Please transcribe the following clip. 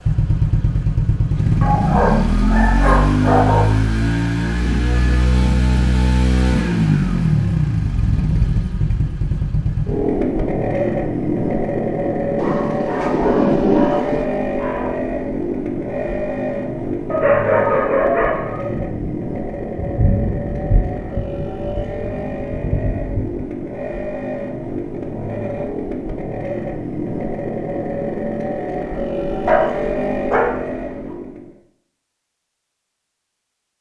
(no speech)